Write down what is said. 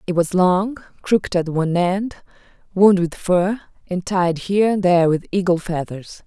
It was long, crooked at one end, wound with fur, and tied here and there with eagle feathers.